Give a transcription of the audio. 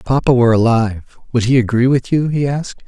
Papa were alive, would he agree with you? He asked.